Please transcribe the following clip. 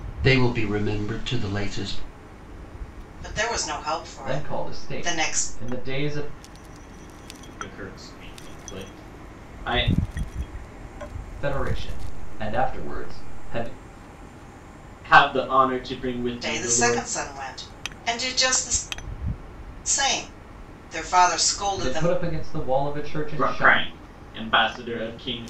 They will be remembered to the latest. But there was no help for it. Then called a state. The next. In the days of. Federation, and afterwards have the honor to bring with them. The second son went, and did just the same. Their father scolded them. Put up against the wall of a church and shouted. Ambassador of King